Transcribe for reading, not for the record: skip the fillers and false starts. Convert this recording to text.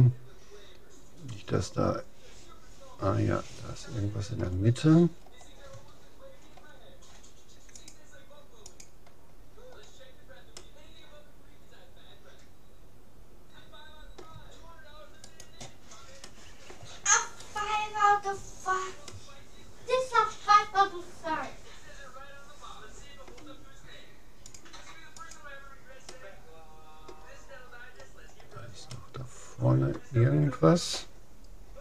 Nicht, dass da... Ah ja, da ist irgendwas in der Mitte. Da ist noch da vorne irgendwas.